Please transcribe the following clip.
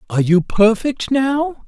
Are you perfect now?